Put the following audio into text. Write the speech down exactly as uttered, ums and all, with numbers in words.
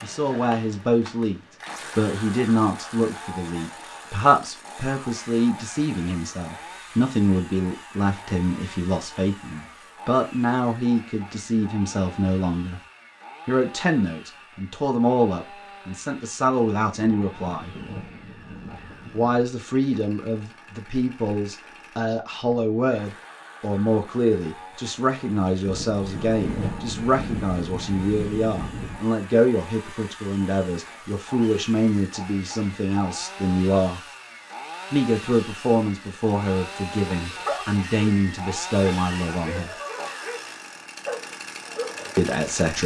He saw where his boat leaked, but he did not look for the leak, perhaps purposely deceiving himself. Nothing would be left him if he lost faith in him. But now he could deceive himself no longer. He wrote ten notes and tore them all up and sent the saddle without any reply. Why is the freedom of the people's a hollow word? Or more clearly, just recognise yourselves again. Just recognise what you really are, and let go your hypocritical endeavours, your foolish mania to be something else than you are. Me go through a performance before her of forgiving and deigning to bestow my love on her, et cetera.